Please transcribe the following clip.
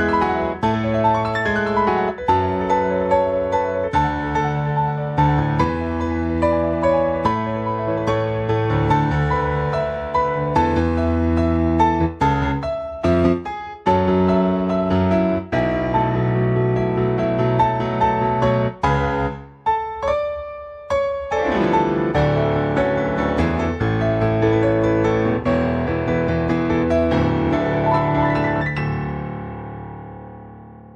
(no speech)